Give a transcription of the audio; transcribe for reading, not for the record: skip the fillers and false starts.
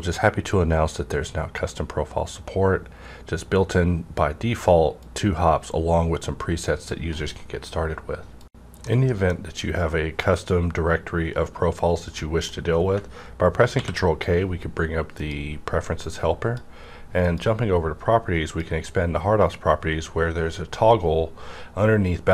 Just happy to announce that there's now custom profile support, just built in by default to Hops, along with some presets that users can get started with. In the event that you have a custom directory of profiles that you wish to deal with, by pressing Ctrl-K we can bring up the Preferences helper, and jumping over to Properties we can expand the HardOps properties where there's a toggle underneath